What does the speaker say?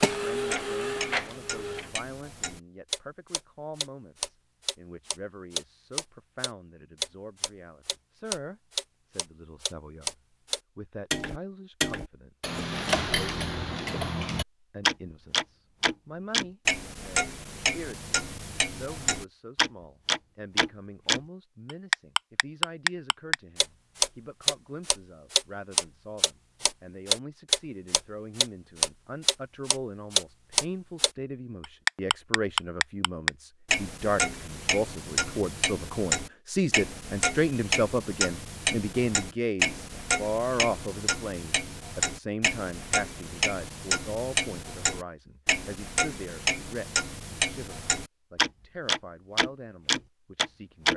Framing the game as one of those violent and yet perfectly calm moments in which reverie is so profound that it absorbs reality. "Sir," said the little Savoyard, with that childish confidence and innocence, "my money." Here it is, though he was so small, and becoming almost menacing. If these ideas occurred to him, he but caught glimpses of, rather than saw them, and they only succeeded in throwing him into an unutterable and almost painful state of emotion. At the expiration of a few moments, he darted convulsively toward the silver coin, seized it, and straightened himself up again, and began to gaze far off over the plain, at the same time casting his eyes towards all points of the horizon, as he stood there erect and shivering, like a terrified wild animal which is seeking